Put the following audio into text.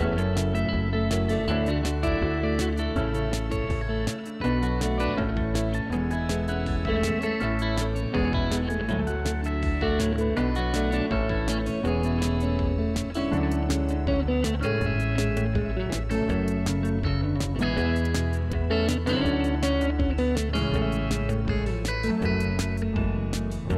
(no speech)